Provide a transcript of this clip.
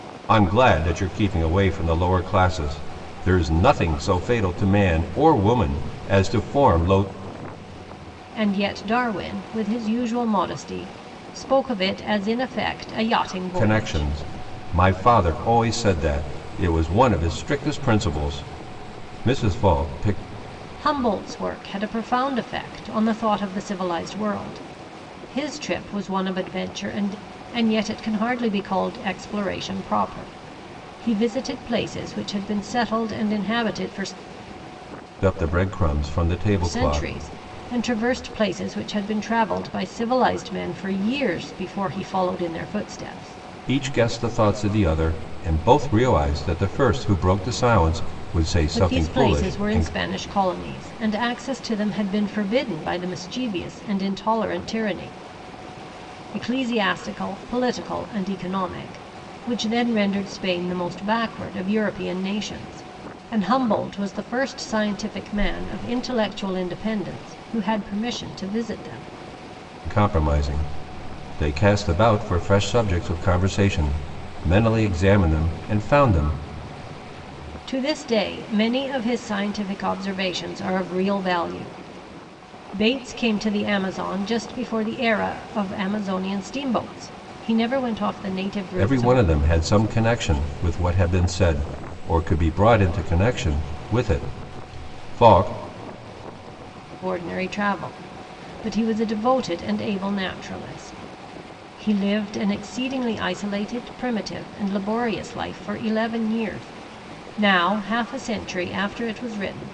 I'm glad that you're keeping away from the lower classes. There's nothing so fatal to man or woman as to form low... And yet Darwin, with his usual modesty, spoke of it as in effect a yachting voyage. Connections. My father always said that. It was one of his strictest principles. Mrs. Falk picked... Humboldt's work had a profound effect on the thought of the civilized world. His trip was one of adventure, and yet it can hardly be called exploration proper. He visited places which had been settled and inhabited for up the breadcrumbs from the tablecloth centuries, and traversed places which had been traveled by civilized men for years before he followed in their footsteps. Each guessed the thoughts of the other, and both realized that the first who broke the silence would say something foolish. But these places were in Spanish colonies, and access to them had been forbidden by the mischievous and intolerant tyranny, ecclesiastical, political, and economic, which then rendered Spain the most backward of European nations. And Humboldt was the first scientific man of intellectual independence who had permission to visit them. Compromising. They cast about for fresh subjects of conversation, mentally examined them, and found them. To this day, many of his scientific observations are of real value. Bates came to the Amazon just before the era of Amazonian steamboats. He never went off the native routes. Every one of them had some connection with what had been said, or could be brought into connection with it. Falk. Ordinary travel, but he was a devoted and able naturalist. He lived an exceedingly isolated, primitive, and laborious life for 11 years. Now, half a century after it was written,